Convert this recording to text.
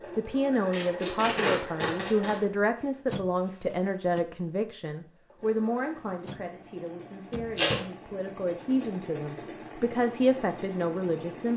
the Piagnoni of the Popular Party, who had the directness that belongs to energetic conviction, were the more inclined to credit Tito with sincerity in his political adhesion to them, because he affected no religious sympathy.